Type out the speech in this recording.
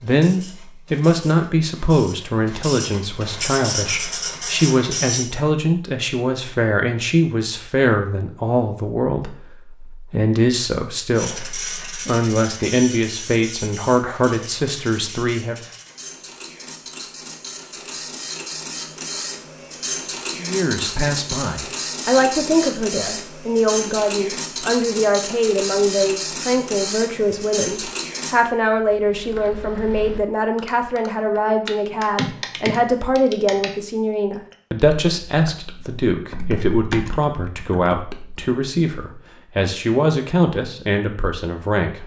Then it must not be supposed her intelligence was childish. She was as intelligent as she was fair, and she was fairer than all the world, and is so still, unless the envious Fates and hard-hearted Sisters 3 have... Years pass by. I like to think of her there, in the old garden, under the arcade among those tranquil, virtuous women. Half an hour later she learned from her maid that Madame Catherine had arrived in a cab, and had departed again with the Signorina. The Duchess asked the Duke if it would be proper to go out to receive her, as she was a countess and a person of rank.